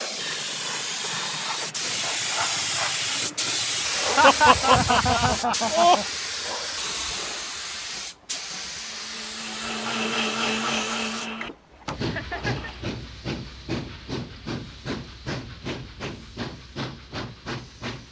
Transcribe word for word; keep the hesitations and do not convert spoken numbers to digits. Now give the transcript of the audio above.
(no speech)